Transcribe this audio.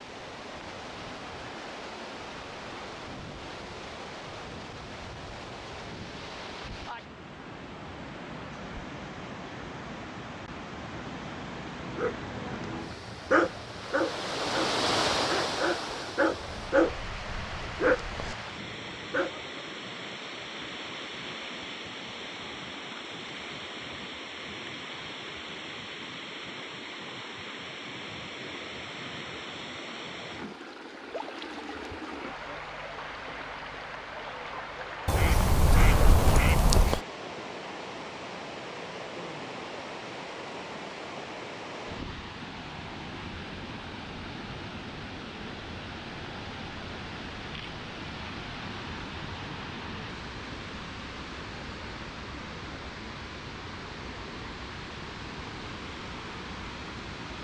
Ai.